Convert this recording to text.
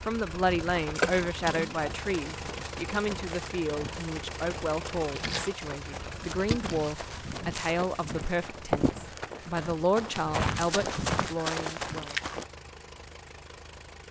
From the bloody lane, overshadowed by trees, you come into the field in which Oakwell Hall is situated. The Green Dwarf, A Tale of the Perfect Tense, by the Lord Charles Albert Florian Wells.